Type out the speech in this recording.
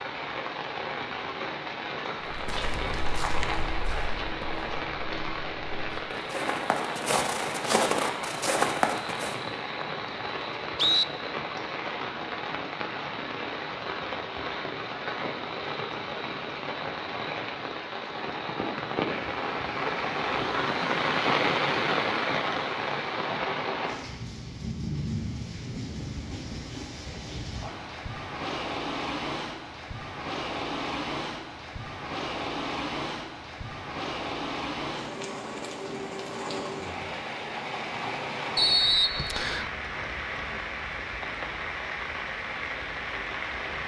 (no speech)